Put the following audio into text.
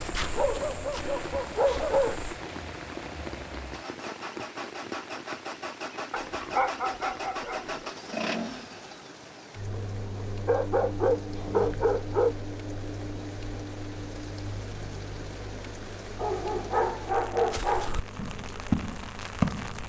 (no speech)